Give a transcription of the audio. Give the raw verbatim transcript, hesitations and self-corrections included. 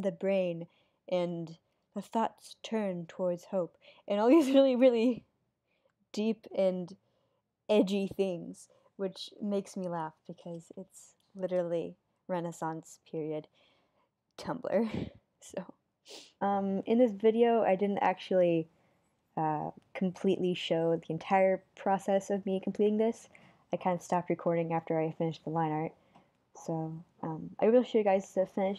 the brain, and the thoughts turn towards hope, and all these really, really deep and edgy things, which makes me laugh because it's literally Renaissance period Tumblr. So, um, in this video, I didn't actually uh, completely show the entire process of me completing this. I kind of stopped recording after I finished the line art. So, um, I will show you guys the finished